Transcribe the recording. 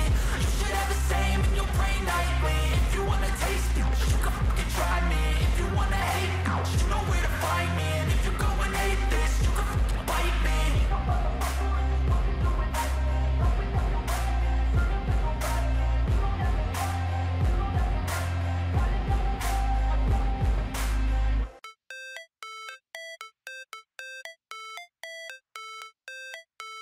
You should have the same in your brain nightly. If you wanna taste me, you can fucking try me. If you wanna hate, you know where to find me. And if you're going hate this, you can fucking bite me.